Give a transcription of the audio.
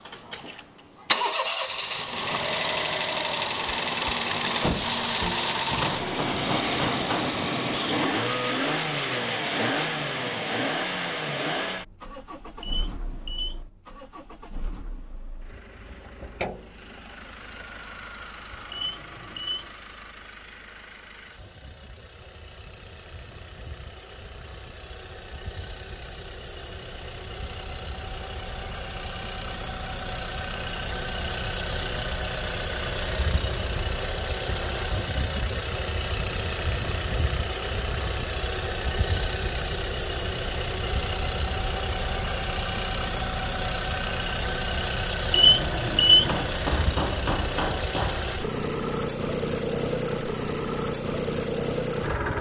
(no speech)